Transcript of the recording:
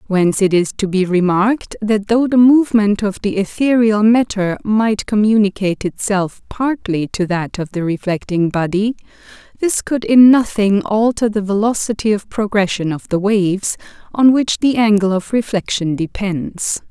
Whence it is to be remarked that though the movement of the ethereal matter might communicate itself partly to that of the reflecting body, this could in nothing alter the velocity of progression of the waves, on which the angle of reflection depends.